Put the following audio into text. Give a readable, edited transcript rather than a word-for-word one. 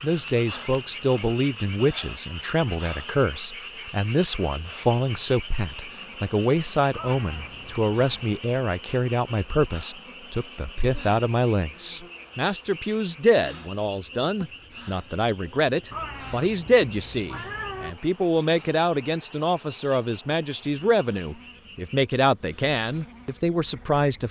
those days folks still believed in witches and trembled at a curse, and this one, falling so pat, like a wayside omen, to arrest me ere I carried out my purpose, took the pith out of my legs. Master Pew's dead when all's done. Not that I regret it, but he's dead, you see, and people will make it out against an officer of His Majesty's revenue, if make it out they can. If they were surprised to